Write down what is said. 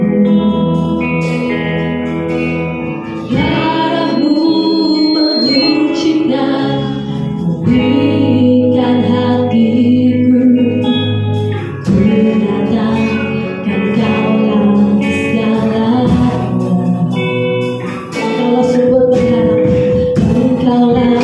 (no speech)